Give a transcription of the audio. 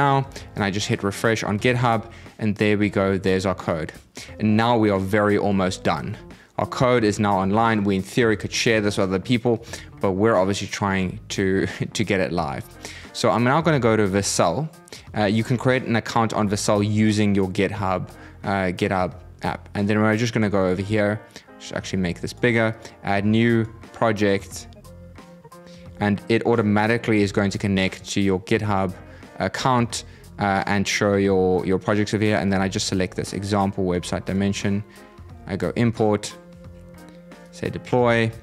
now, and I just hit refresh on GitHub, and there we go, there's our code. And now we are very almost done. Our code is now online. We in theory could share this with other people, but we're obviously trying to get it live. So I'm now going to go to Vercel. You can create an account on Vercel using your GitHub app. And then we're just going to go over here, just actually make this bigger, add new project, and it automatically is going to connect to your GitHub account and show your projects over here. And then I just select this example website dimension. I go import, say deploy,